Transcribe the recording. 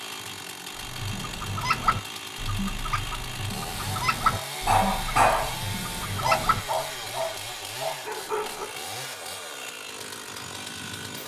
(no speech)